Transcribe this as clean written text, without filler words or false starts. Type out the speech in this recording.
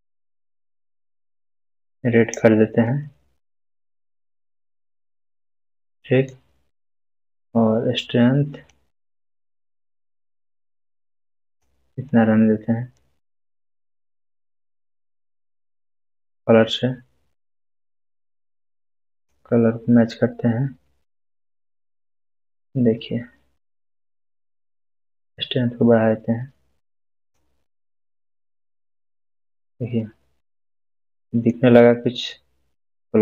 Red कर देते हैं, ठीक। और स्ट्रेंथ इतना रहने देते हैं। कलर से कलर को मैच करते हैं, देखिए स्ट्रेंथ को बढ़ा देते हैं, देखिए दिखने लगा कुछ